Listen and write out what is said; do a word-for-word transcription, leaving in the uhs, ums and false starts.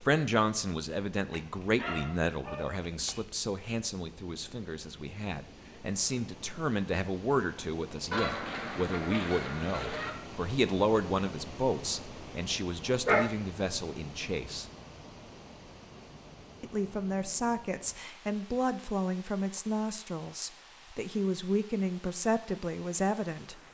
Friend Johnson was evidently greatly nettled at our having slipped so handsomely through his fingers as we had, and seemed determined to have a word or two with us yet, whether we would or no, for he had lowered one of his boats, and she was just leaving the vessel in chase. From their sockets and blood flowing from its nostrils. That he was weakening perceptibly was evident,